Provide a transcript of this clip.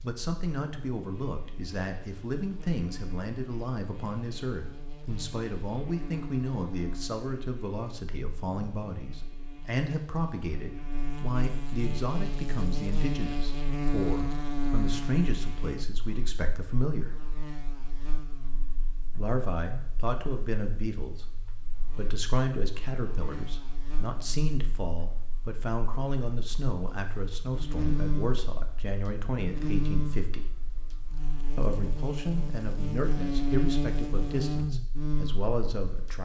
But something not to be overlooked is that if living things have landed alive upon this earth, in spite of all we think we know of the accelerative velocity of falling bodies, and have propagated, why, the exotic becomes the indigenous, or, from the strangest of places, we'd expect the familiar. Larvae, thought to have been of beetles, but described as caterpillars, not seen to fall, but found crawling on the snow after a snowstorm at Warsaw, January 20th, 1850. Of repulsion and of inertness, irrespective of distance, as well as of attraction.